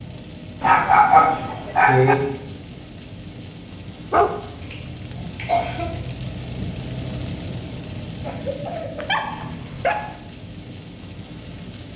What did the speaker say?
(no speech)